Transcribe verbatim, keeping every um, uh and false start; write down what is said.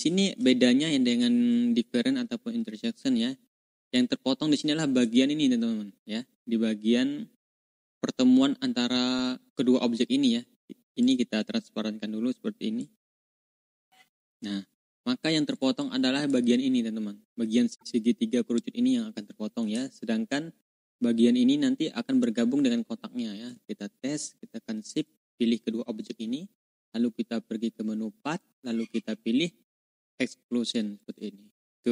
Sini bedanya yang dengan different ataupun intersection ya. Yang terpotong di sini adalah bagian ini teman-teman ya. Di bagian pertemuan antara kedua objek ini ya. Ini kita transparankan dulu seperti ini. Nah, maka yang terpotong adalah bagian ini teman-teman. Bagian segitiga kerucut ini yang akan terpotong ya. Sedangkan bagian ini nanti akan bergabung dengan kotaknya ya. Kita tes, kita akan shift, pilih kedua objek ini. Lalu kita pergi ke menu path, lalu kita pilih exclusion seperti ini.